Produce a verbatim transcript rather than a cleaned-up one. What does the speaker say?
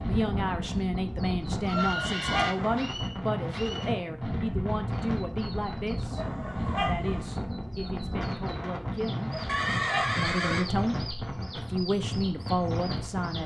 The young Irishman ain't the man to stand nonsense like nobody, but his little heir be the one to do a deed like this. That is, if it's been cold-blooded killing. Noted undertone, if you wish me to follow up the sign